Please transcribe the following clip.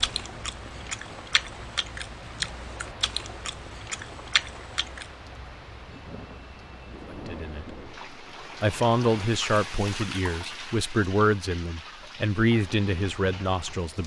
I fondled his sharp-pointed ears, whispered words in them, and breathed into his red nostrils the